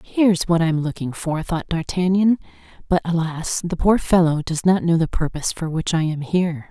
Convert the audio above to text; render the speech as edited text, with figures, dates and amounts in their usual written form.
"Here's what I'm looking for," thought D'Artagnan. "But alas, the poor fellow does not know the purpose for which I am here."